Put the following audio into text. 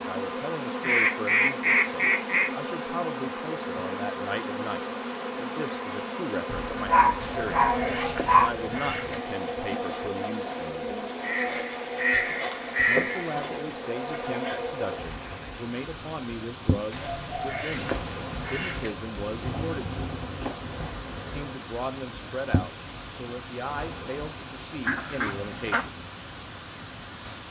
I was telling the story for amusement, so I should probably post it on that night of nights. But this is a true record of my own experience, and I will not put pen to paper to amuse the reader. Most elaborately staged attempts at seduction were made upon me with drugs, with women. Hypnotism was resorted to. It seemed to broaden and spread out, so that the eye failed to perceive any limitation.